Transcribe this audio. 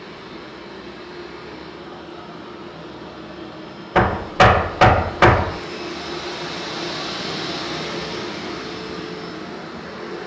(no speech)